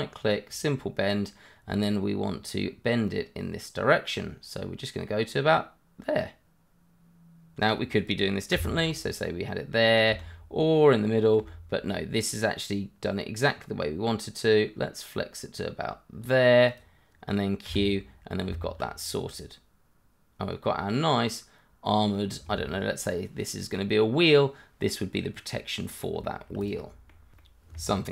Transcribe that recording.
right click, simple bend, and then we want to bend it in this direction. So we're just going to go to about there. Now we could be doing this differently, so say we had it there or in the middle, but no, this has actually done it exactly the way we wanted to. Let's flex it to about there, and then Q, and then we've got that sorted. And we've got our nice armored, I don't know, let's say this is going to be a wheel. This would be the protection for that wheel. Something